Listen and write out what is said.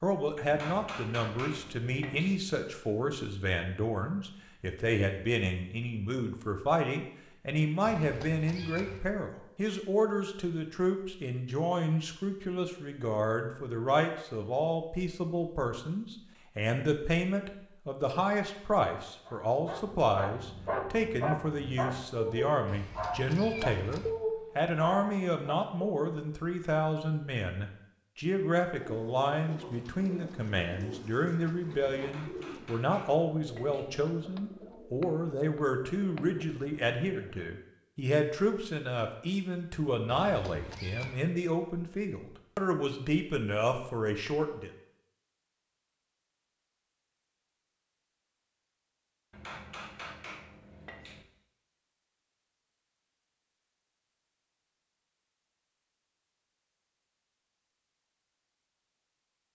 Hurlbut had not the numbers to meet any such force as Van Dorn's if they had been in any mood for fighting, and he might have been in great peril. His orders to the troops enjoined scrupulous regard for the rights of all peaceable persons, and the payment of the highest price for all supplies taken for the use of the army. General Taylor had an army of not more than 3,000 men. Geographical lines between the commands during the rebellion were not always well chosen, or they were too rigidly adhered to. He had troops enough even to annihilate him in the open field. The water was deep enough for a short distance.